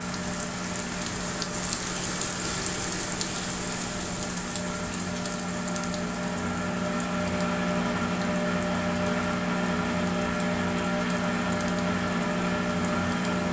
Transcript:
(no speech)